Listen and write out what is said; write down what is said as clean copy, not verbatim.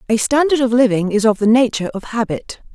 A standard of living is of the nature of habit.